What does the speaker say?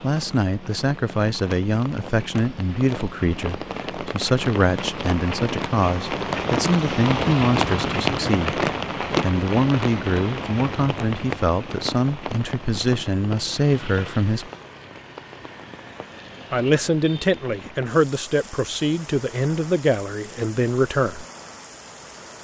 Last night the sacrifice of a young, affectionate, and beautiful creature to such a wretch and in such a cause had seemed a thing too monstrous to succeed; and the warmer he grew, the more confident he felt that some interposition must save her from his. I listened intently, and heard the step proceed to the end of the gallery and then return.